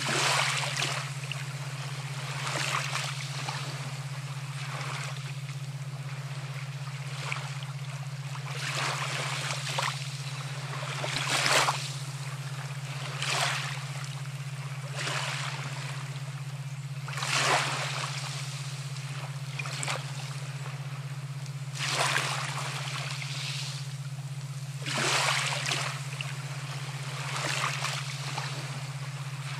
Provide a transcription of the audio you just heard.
(no speech)